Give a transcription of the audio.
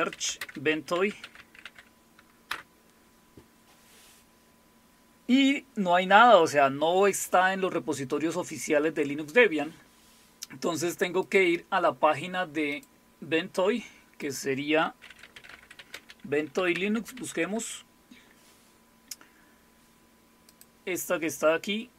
Search Bentoy. Y no hay nada, o sea, no está en los repositorios oficiales de Linux Debian. Entonces tengo que ir a la página de Bentoy, que sería Bentoy Linux. Busquemos esta que está aquí.